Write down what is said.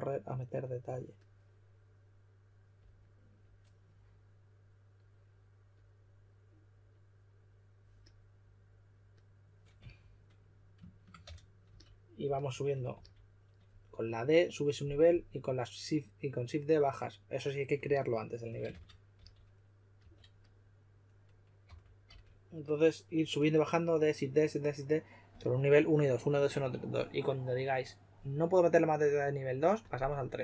a meter detalle. Y vamos subiendo. Con la D subes un nivel y con Shift D bajas. Eso sí hay que crearlo antes del nivel. Entonces ir subiendo y bajando D, Shift D, Shift D, Shift D sobre un nivel 1 y 2, 1, 2, 1, 2. Y cuando digáis no puedo meterle más de nivel 2, pasamos al 3.